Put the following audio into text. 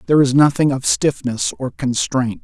There is nothing of stiffness or constraint.